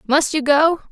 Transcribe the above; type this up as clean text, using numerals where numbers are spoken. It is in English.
Must you go?